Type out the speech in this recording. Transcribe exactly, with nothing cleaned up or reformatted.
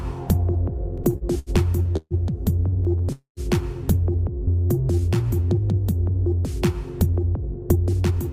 (no speech)